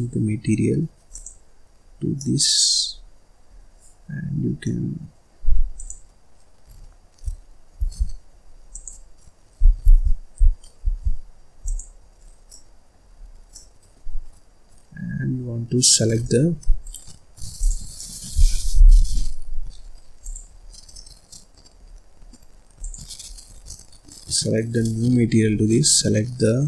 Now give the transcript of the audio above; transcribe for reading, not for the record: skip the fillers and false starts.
the material to this, and you can you want to select the new material to this, select the